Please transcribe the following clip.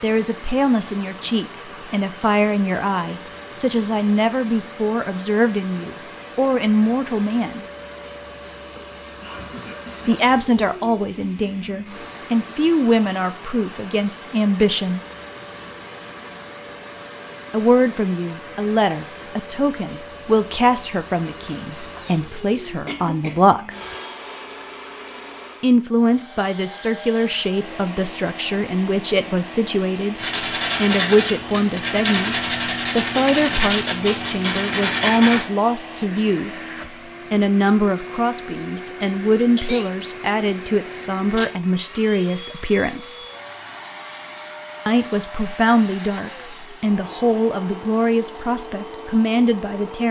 There is a paleness in your cheek, and a fire in your eye, such as I never before observed in you, or in mortal man. The absent are always in danger, and few women are proof against ambition. A word from you, a letter, a token, will cast her from the king, and place her on the block. Influenced by the circular shape of the structure in which it was situated, and of which it formed a segment, the farther part of this chamber was almost lost to view, and a number of crossbeams and wooden pillars added to its somber and mysterious appearance. Night was profoundly dark, and the whole of the glorious prospect commanded by the terrace